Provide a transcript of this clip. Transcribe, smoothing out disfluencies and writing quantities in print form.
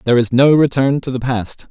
There is no return to the past.